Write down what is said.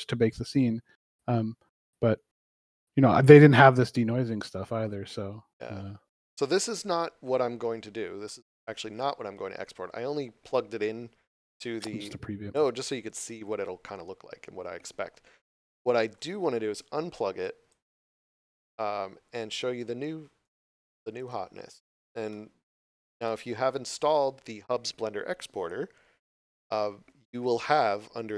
to bake the scene. But they didn't have this denoising stuff either. So so this is not what I'm going to do. This is actually not what I'm going to export. I only plugged it in to the preview. Just so you could see what it'll kind of look like and what I expect. What I do want to do is unplug it and show you the new hotness. And now if you have installed the Hubs Blender exporter, you will have under